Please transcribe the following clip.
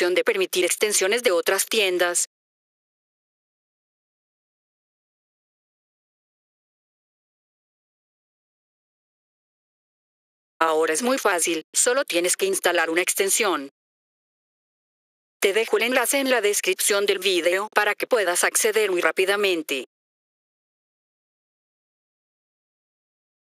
opción de permitir extensiones de otras tiendas. Ahora es muy fácil, solo tienes que instalar una extensión. Te dejo el enlace en la descripción del video para que puedas acceder muy rápidamente.